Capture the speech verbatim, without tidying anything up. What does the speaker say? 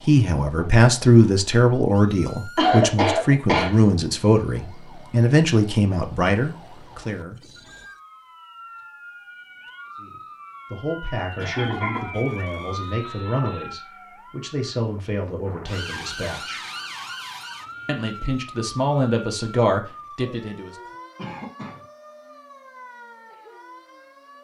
He, however, passed through this terrible ordeal, which most frequently ruins its votary, and eventually came out brighter, clearer. The whole pack are sure to meet the bolder animals and make for the runaways, which they seldom fail to overtake and dispatch. Bentley pinched the small end of a cigar, dipped it into his...